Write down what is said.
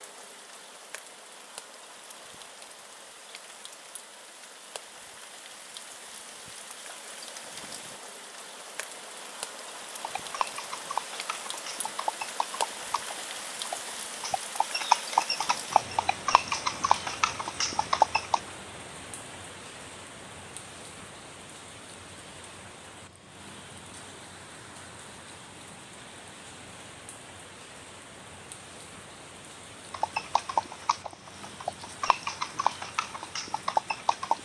(no speech)